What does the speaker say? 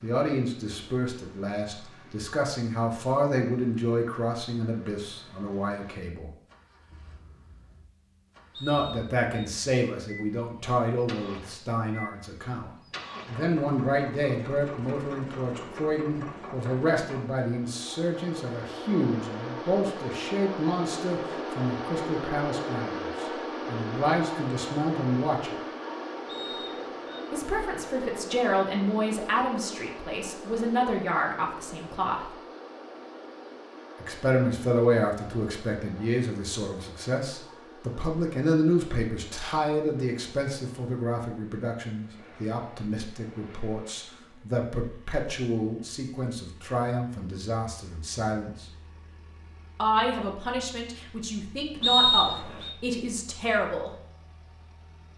The audience dispersed at last, discussing how far they would enjoy crossing an abyss on a wire cable. Not that that can save us if we don't tide over with Steinhardt's account. Then one bright day, Bert, motoring towards Croydon, was arrested by the insurgents of a huge, bolster-shaped monster from the Crystal Palace grounds, and obliged to dismount and watch it. His preference for Fitzgerald and Moy's Adams Street place was another yard off the same cloth. Experiments fell away after 2 expected years of this sort of success. The public and then the newspapers, tired of the expensive photographic reproductions, the optimistic reports, the perpetual sequence of triumph and disaster and silence. I have a punishment which you think not of. It is terrible.